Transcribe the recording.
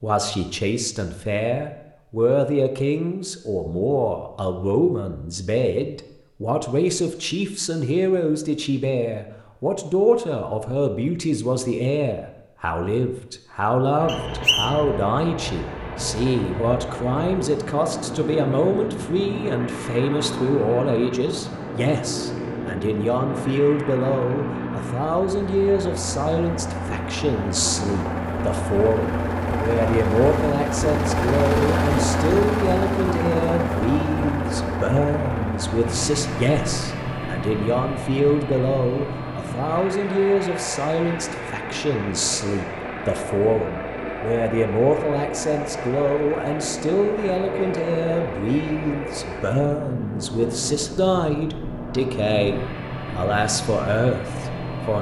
Was she chaste and fair, worthy a king's, or more a Roman's bed? What race of chiefs and heroes did she bear? What daughter of her beauties was the heir? How lived, how loved, how died she? See what crimes it costs to be a moment free and famous through all ages. Yes, and in yon field below 1,000 years of silenced factions sleep, the Forum, where the immortal accents glow, and still the eloquent air breathes, burns with yes, and in yon field below 1,000 years of silenced factions sleep, the Forum, where the immortal accents glow, and still the eloquent air breathes, burns with died, decay. Alas for earth,